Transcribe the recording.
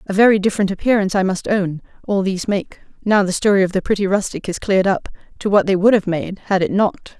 A very different appearance, I must own, all these make. Now the story of the pretty rustic is cleared up to what they would have made had it not.